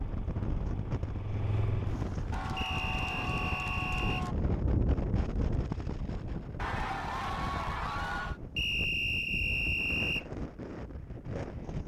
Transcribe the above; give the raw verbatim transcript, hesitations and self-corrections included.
(no speech)